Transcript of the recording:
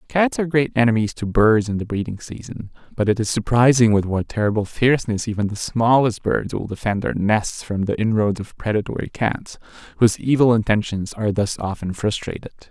Cats are great enemies to birds in the breeding season, but it is surprising with what terrible fierceness even the smallest birds will defend their nests from the inroads of predatory cats, whose evil intentions are thus often frustrated.